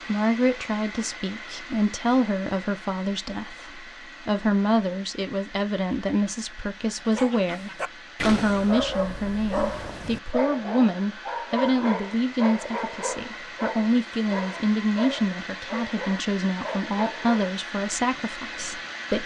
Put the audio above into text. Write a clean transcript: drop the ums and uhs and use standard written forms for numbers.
Margaret tried to speak and tell her of her father's death. Of her mother's, it was evident that Mrs. Purkis was aware, from her omission of her name. The poor woman evidently believed in its efficacy. Her only feeling was indignation that her cat had been chosen out from all others for a sacrifice. That